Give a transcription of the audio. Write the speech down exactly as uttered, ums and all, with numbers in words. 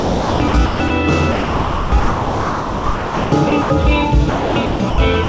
(no speech)